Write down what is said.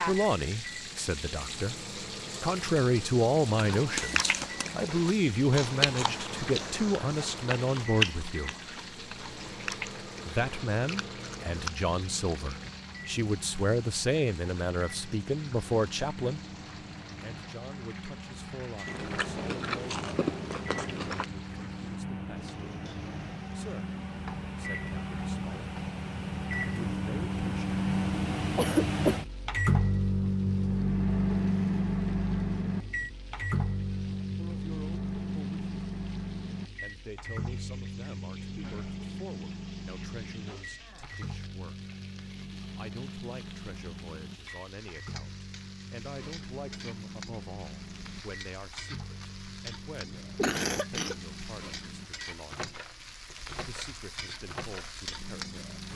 "Trelawney," said the doctor, "contrary to all my notions, I believe you have managed to get 2 honest men on board with you. That man and John Silver. She would swear the same, in a manner of speaking, before Chaplain, and John would touch his forelock with a solemn oath. He was the best. Sir," said Captain Smollett, with very patient. And they tell me some of them are to be birthed forward. Now treasure is ticklish work. I don't like treasure voyages on any account, and I don't like them above all when they are secret, and when, begging your pardon, Mr. Trelawney, the secret has been told to the Peregrine.